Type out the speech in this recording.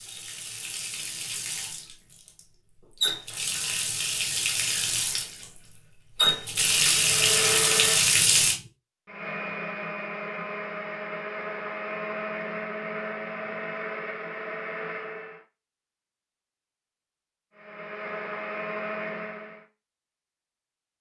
(no speech)